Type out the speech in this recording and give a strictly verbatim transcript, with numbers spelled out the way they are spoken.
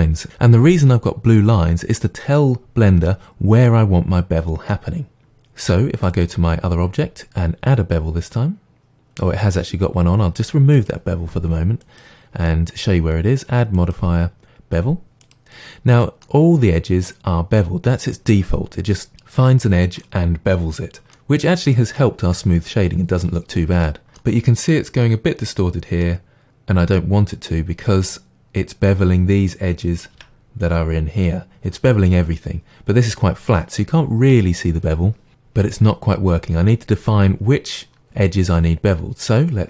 lines. And the reason I've got blue lines is to tell Blender where I want my bevel happening. So if I go to my other object and add a bevel this time, oh, it has actually got one on, I'll just remove that bevel for the moment and show you where it is. Add modifier, bevel. Now all the edges are beveled, that's its default, it just finds an edge and bevels it, which actually has helped our smooth shading, it doesn't look too bad. But you can see it's going a bit distorted here, and I don't want it to because it's beveling these edges that are in here. It's beveling everything, but this is quite flat, so you can't really see the bevel, but it's not quite working. I need to define which edges I need beveled. So let's